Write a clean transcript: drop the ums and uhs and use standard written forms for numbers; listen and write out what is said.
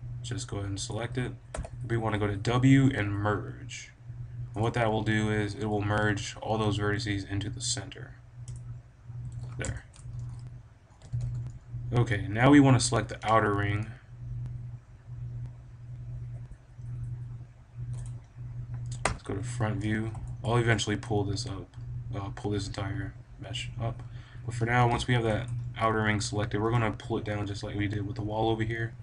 just go ahead and select it. We want to go to W and merge. And what that will do is it will merge all those vertices into the center. There. Okay, now we want to select the outer ring. Let's go to front view. I'll eventually pull this up, pull this entire mesh up. But for now, once we have that outer ring selected, we're going to pull it down just like we did with the wall over here.